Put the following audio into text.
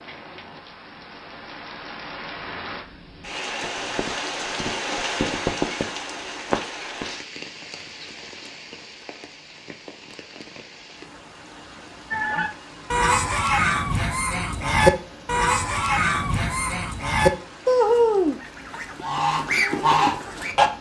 (no speech)